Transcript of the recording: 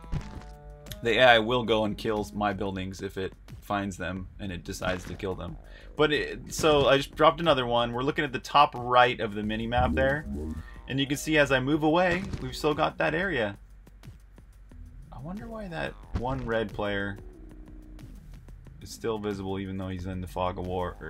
The AI will go and kill my buildings if it finds them and it decides to kill them. But so I just dropped another one. We're looking at the top right of the mini-map there. And you can see as I move away, we've still got that area. I wonder why that one red player is still visible even though he's in the fog of war, or